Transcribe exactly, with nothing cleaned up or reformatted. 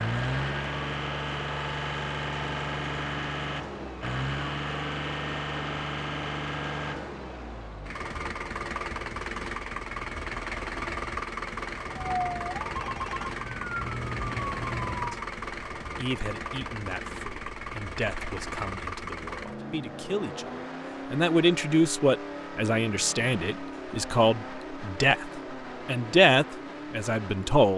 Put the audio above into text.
Eve had eaten that food, and death was come into the world to be to kill each other. And that would introduce what, as I understand it, is called death. And death, as I've been told,